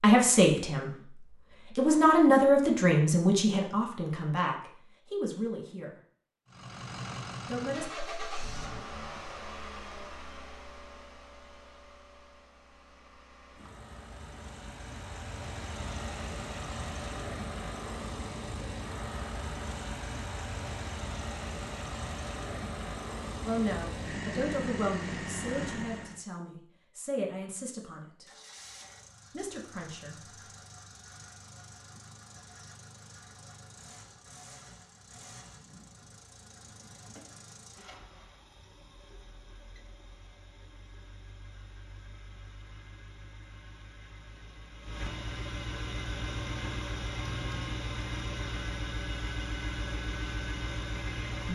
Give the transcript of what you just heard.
I have saved him. It was not another of the dreams in which he had often come back. He was really here. Don't let us... Oh no, don't overwhelm me. Say what you have to tell me. Say it, I insist upon it. Mr. Cruncher.